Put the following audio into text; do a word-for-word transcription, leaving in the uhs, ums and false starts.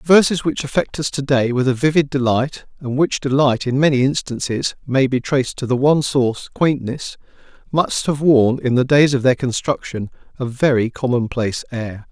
verses which affect us today with a vivid delight, and which delight in many instances may be traced to the one source, quaintness, must have worn in the days of their construction a very commonplace air.